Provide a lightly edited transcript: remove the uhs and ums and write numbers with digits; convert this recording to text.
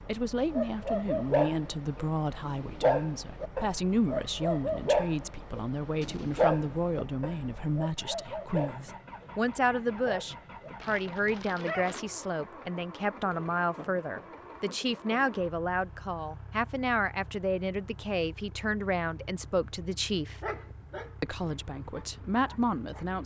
It was late in the afternoon when he entered the broad highway to Windsor, passing numerous yeomen and tradespeople on their way to and from the royal domain of Her Majesty Queen Elizabeth. Once out of the bush, the party hurried down the grassy slope and then kept on a mile further. The chief now gave a loud call. Half an hour after they had entered the cave, he turned round and spoke to the chief. The college banquet. Mat Monmouth announced